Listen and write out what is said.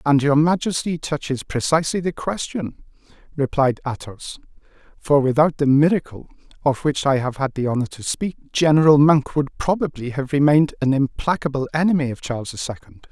"And your majesty touches precisely the question," replied Athos, "for without the miracle of which I have had the honour to speak, General Monk would probably have remained an implacable enemy of Charles II.